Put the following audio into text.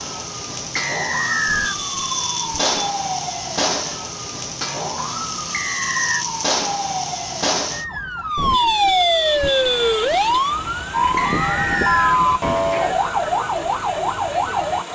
(no speech)